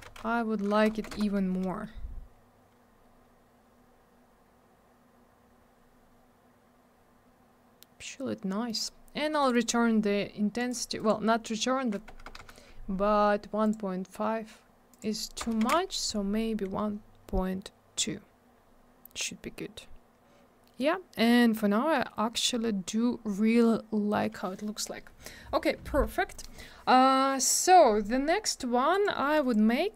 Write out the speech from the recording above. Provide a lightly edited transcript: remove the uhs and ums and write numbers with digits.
I would like it even more. Actually, it's nice. And I'll return the intensity. Well, not return, but 1.5 is too much, so maybe 1.2 should be good. Yeah, and for now I actually do really like how it looks like. Okay, perfect. So the next one I would make